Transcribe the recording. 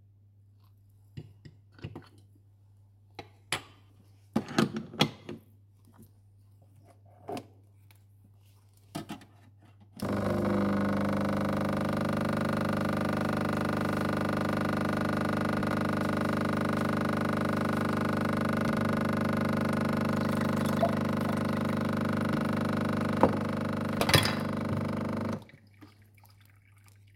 (no speech)